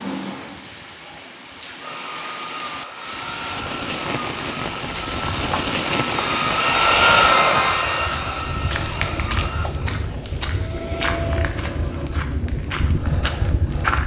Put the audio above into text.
(no speech)